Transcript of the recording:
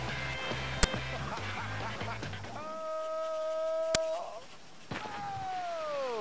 (no speech)